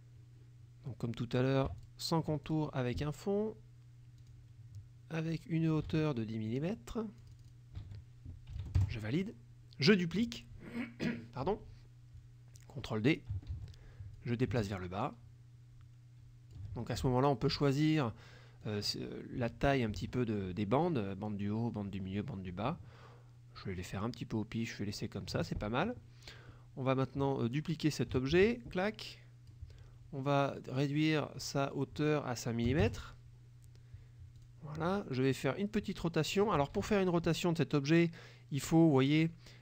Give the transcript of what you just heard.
Donc comme tout à l'heure, sans contour avec un fond, avec une hauteur de 10 mm. Je valide. Je duplique. Pardon. CTRL D. Je déplace vers le bas. Donc à ce moment-là, on peut choisir la taille un petit peu des bandes. Bande du haut, bande du milieu, bande du bas. Je vais les faire un petit peu au pif. Je vais laisser comme ça, c'est pas mal. On va maintenant dupliquer cet objet. Clac. On va réduire sa hauteur à 5 mm. Voilà, je vais faire une petite rotation. Alors pour faire une rotation de cet objet, il faut, vous voyez,